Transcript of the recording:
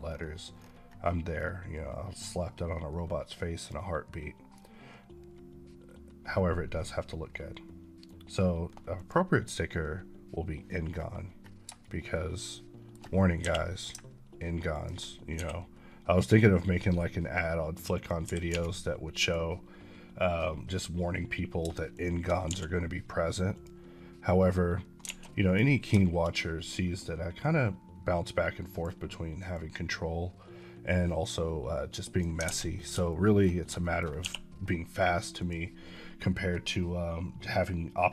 letters. I'm there, you know, I'll slap that on a robot's face in a heartbeat. However, it does have to look good. So the appropriate sticker will be Ingon, because warning guys, Ingons, you know, I was thinking of making like an ad on Flick-On videos that would show just warning people that Ingons are going to be present. However, you know, any keen watcher sees that I kind of bounce back and forth between having control and also just being messy. So really it's a matter of being fast to me compared to having